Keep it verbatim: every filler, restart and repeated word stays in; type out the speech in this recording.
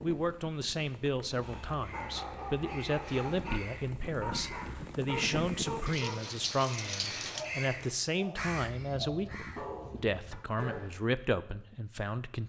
We worked on the same bill several times, but it was at the Olympia in Paris that he shone supreme as a strongman, and at the same time as a weakling. Death garment was ripped open and found to contain